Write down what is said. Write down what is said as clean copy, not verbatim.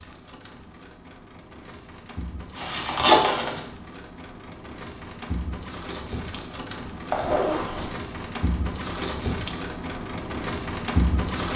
(no speech)